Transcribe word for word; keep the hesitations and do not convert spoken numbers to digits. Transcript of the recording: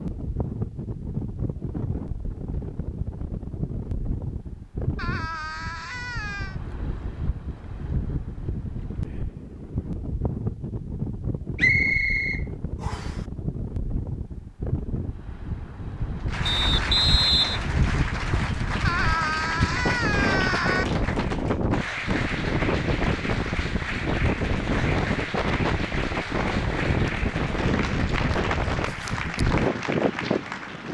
(no speech)